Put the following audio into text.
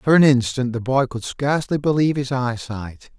For an instant the boy could scarcely believe his eyesight.